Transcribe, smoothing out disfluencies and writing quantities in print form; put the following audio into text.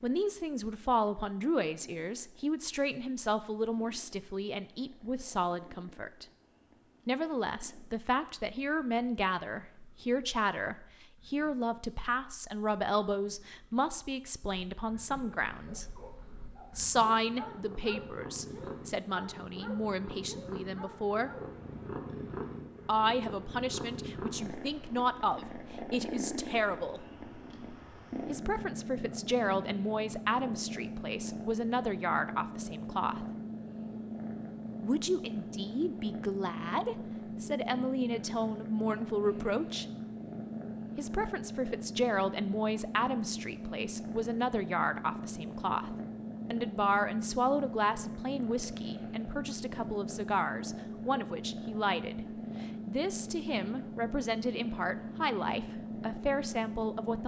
When these things would fall upon Drouet's ears, he would straighten himself a little more stiffly and eat with solid comfort. Nevertheless, the fact that here men gather, here chatter, here love to pass and rub elbows, must be explained upon some grounds. "Sign the papers," said Montoni, more impatiently than before. "I have a punishment which you think not of. It is terrible." His preference for Fitzgerald and Moy's Adam Street place was another yard off the same cloth. "Would you indeed be glad?" said Emily in a tone of mournful reproach. His preference for Fitzgerald and Moy's Adam Street place was another yard off the same cloth. Ended bar and swallowed a glass of plain whiskey and purchased a couple of cigars, one of which he lighted. This, to him, represented in part high life, a fair sample of what the